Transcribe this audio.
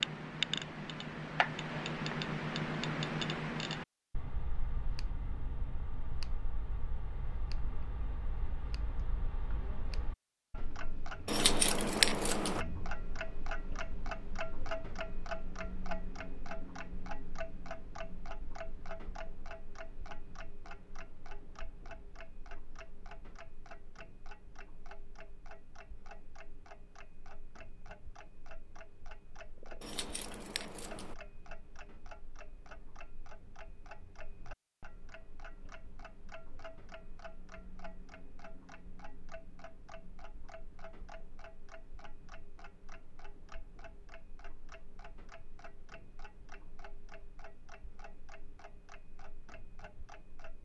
(no speech)